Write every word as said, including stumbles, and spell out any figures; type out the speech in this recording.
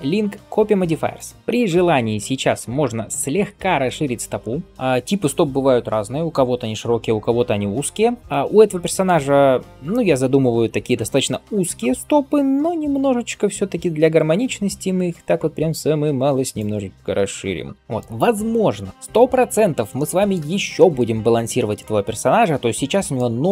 Link Copy Modifiers. При желании сейчас можно слегка расширить стопу. А, типы стоп бывают разные, у кого-то они широкие, у кого-то они узкие. А у этого персонажа, ну, я задумываю такие достаточно узкие стопы, но немножечко все-таки для гармоничности мы их так вот прям самую малость немножечко расширим. Вот, возможно, сто процентов мы с вами еще будем балансировать этого персонажа, то есть сейчас у него